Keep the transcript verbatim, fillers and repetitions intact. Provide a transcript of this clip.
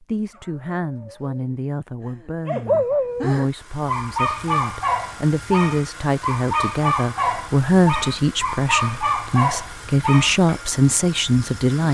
These two hands, one in the other, were burning. The moist palms adhered, and the fingers tightly held together were hurt at each pressure. This gave him sharp sensations of delight.